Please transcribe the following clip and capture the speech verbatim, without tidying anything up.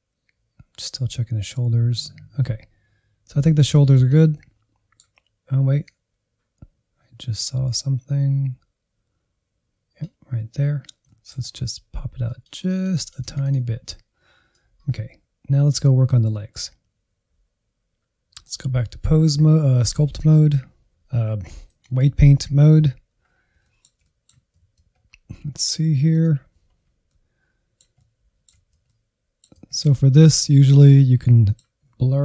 Still checking the shoulders. Okay, so I think the shoulders are good. Oh wait, I just saw something. Yep, right there. So let's just pop it out just a tiny bit. Okay, now let's go work on the legs. Let's go back to pose mode, uh, sculpt mode, uh, weight paint mode. Let's see here. So for this, usually you can blur